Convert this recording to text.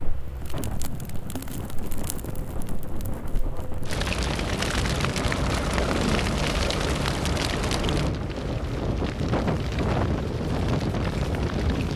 (no speech)